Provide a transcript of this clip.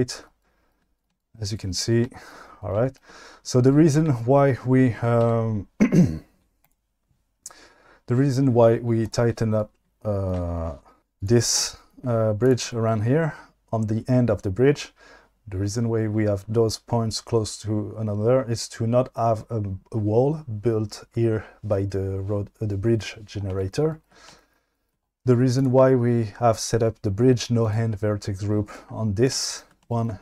as you can see. All right, so the reason why we tighten up this bridge around here on the end of the bridge, the reason why we have those points close to another is to not have a wall built here by the bridge generator. The reason why we have set up the bridge no hand vertex group on this one